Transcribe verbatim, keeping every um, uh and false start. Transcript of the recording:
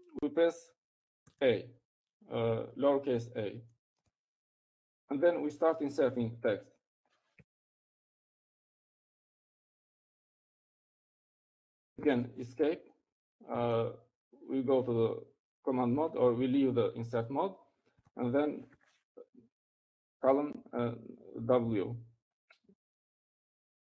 we press A, uh, lowercase a, and then we start inserting text. Again, escape. Uh, we go to the command mode, or we leave the insert mode, and then column uh, W.